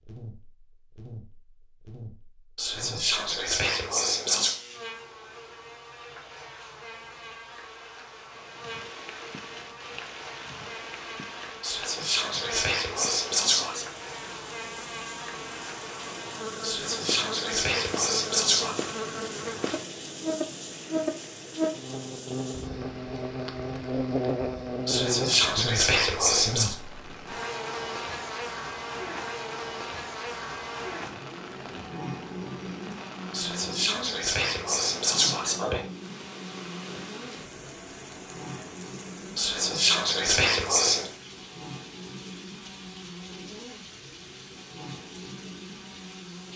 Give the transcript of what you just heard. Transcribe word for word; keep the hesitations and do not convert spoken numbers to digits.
(no speech)